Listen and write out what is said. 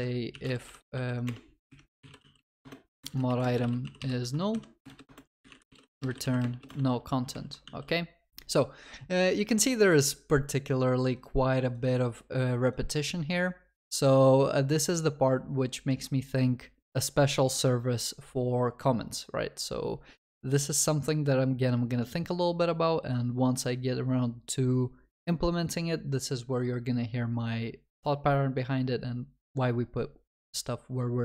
say if mod item is null, return no content. Okay, so you can see there is particularly quite a bit of repetition here. So this is the part which makes me think a special service for comments, right? So this is something that I'm gonna think a little bit about, and once I get around to implementing it, this is where you're gonna hear my thought pattern behind it and why we put stuff where we're